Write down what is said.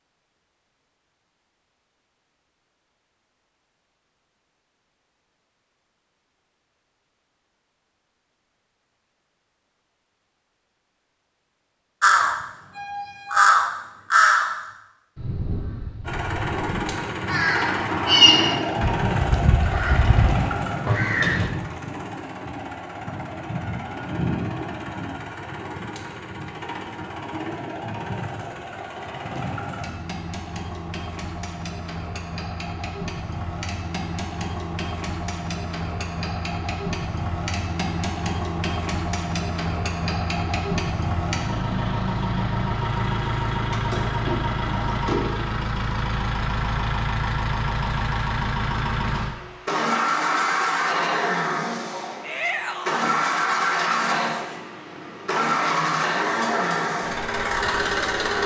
(no speech)